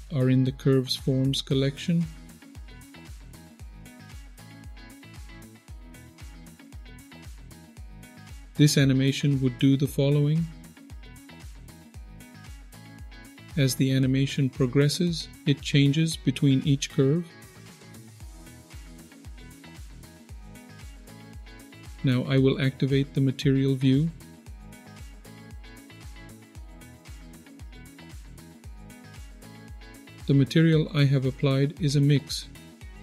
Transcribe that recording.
are in the Curves Forms collection. This animation would do the following. As the animation progresses, it changes between each curve. Now I will activate the material view. The material I have applied is a mix.